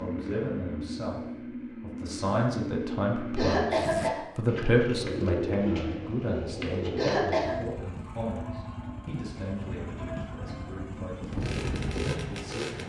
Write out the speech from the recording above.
observant in himself of the signs of their time proposed, for the purpose of maintaining a good understanding of the commons, he disdainfully introduced as a group project.